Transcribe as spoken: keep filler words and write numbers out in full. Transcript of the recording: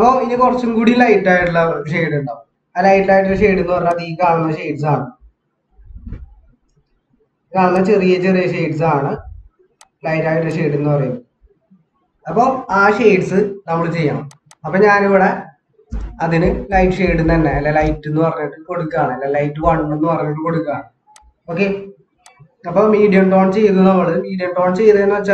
അപ്പോൾ ഇനി കുറച്ചും കൂടി ലൈറ്റ് ആയിട്ടുള്ള ഷെയ്ഡ് ഉണ്ടാവും. ആ ലൈറ്റ് ആയിട്ടുള്ള ഷെയ്ഡ് എന്ന് പറഞ്ഞാൽ ഈ കാണുന്ന ഷെയ്ഡ്സ് ആണ്. കാണുന്ന ചെറിയ ചെറിയ ഷെയ്ഡ്സ് ആണ് ലൈറ്റ് ആയിട്ടുള്ള ഷെയ്ഡ് എന്ന് പറയുന്നത്. അപ്പോൾ ആ ഷെയ്ഡ്സ് നമ്മൾ ചെയ്യണം. അപ്പൊ ഞാനിവിടെ അതിന് ലൈറ്റ് ഷെയ്ഡ് തന്നെ അല്ല ലൈറ്റ് എന്ന് പറഞ്ഞിട്ട് കൊടുക്കുകയാണ്, അല്ല ലൈറ്റ് വൺ എന്ന് പറഞ്ഞിട്ട് കൊടുക്കുകയാണ്. ഓക്കെ, അപ്പൊ മീഡിയം ടോൺ ചെയ്തു. നമ്മള് മീഡിയം ടോൺ ചെയ്തതെന്ന് വെച്ചാൽ